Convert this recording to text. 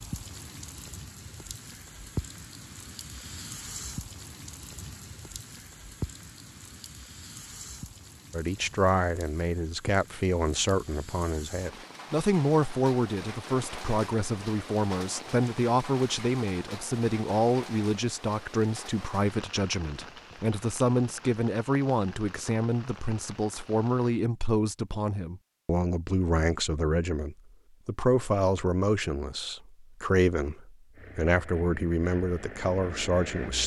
But each stride and made his cap feel uncertain upon his head. Nothing more forwarded the first progress of the Reformers than the offer which they made of submitting all religious doctrines to private judgment, and the summons given every one to examine the principles formerly imposed upon him. Along the blue ranks of the regiment, the profiles were motionless, craven, and afterward he remembered that the color sergeant was